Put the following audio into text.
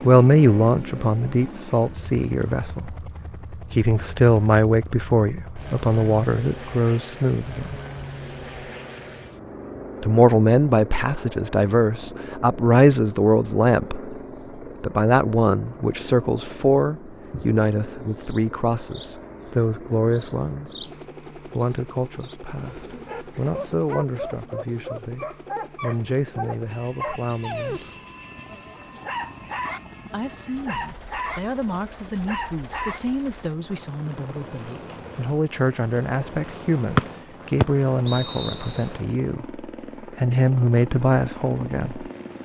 Well may you launch upon the deep salt sea your vessel, keeping still my wake before you upon the water that grows smooth again. To mortal men by passages diverse uprises the world's lamp, but by that one which circles 4 uniteth with 3 crosses those glorious ones who unto Colchos passed were not so wonderstruck as you shall be when Jason they beheld the ploughman once. I have seen them. They are the marks of the neat boots, the same as those we saw on the border of the lake. In Holy Church, under an aspect human, Gabriel and Michael represent to you, and him who made Tobias whole again.